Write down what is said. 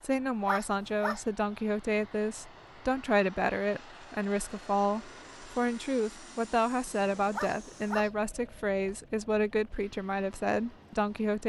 "Say no more, Sancho," said Don Quixote at this. "Don't try to better it, and risk a fall. For in truth, what thou hast said about death in thy rustic phrase is what a good preacher might have said." Don Quixote